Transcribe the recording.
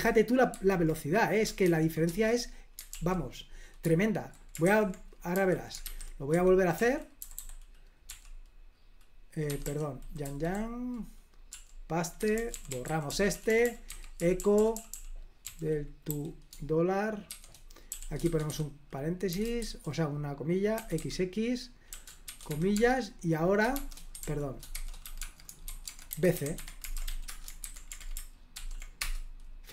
Fíjate tú la velocidad, es que la diferencia es, vamos, tremenda. Ahora verás, lo voy a volver a hacer. Perdón, paste, borramos eco del tu dólar. Aquí ponemos un paréntesis, o sea, una comilla, XX, comillas, y ahora, perdón, BC.